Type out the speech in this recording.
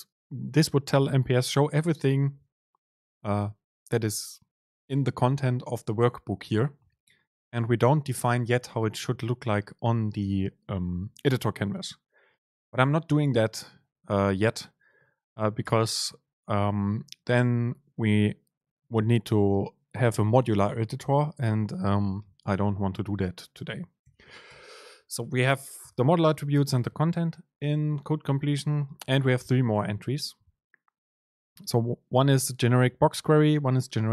this would tell MPS show everything that is in the content of the workbook here. And we don't define yet how it should look like on the editor canvas. But I'm not doing that yet because then we would need to have a modular editor, and I don't want to do that today. So we have the model attributes and the content in code completion, and we have 3 more entries. So one is generic box query, one is generic